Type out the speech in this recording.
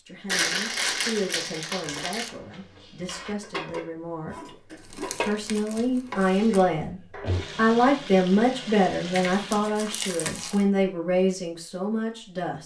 Mr. Hammond, who is a confirmed bachelor, disgustedly remarked, "Personally, I am glad. I like them much better than I thought I should when they were raising so much dust."